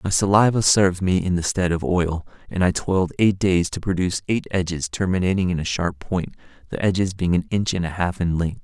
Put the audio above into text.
My saliva served me in the stead of oil, and I toiled 8 days to produce 8 edges terminating in a sharp point, the edges being 1.5 inches in length.